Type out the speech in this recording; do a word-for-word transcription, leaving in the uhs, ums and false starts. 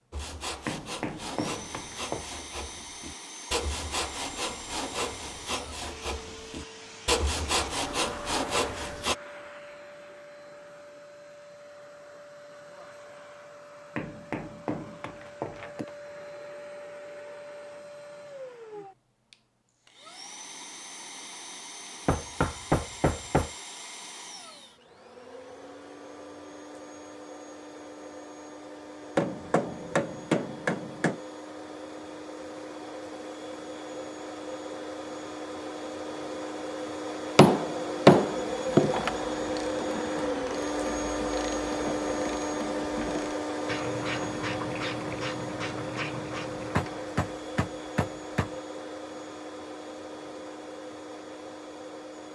(no speech)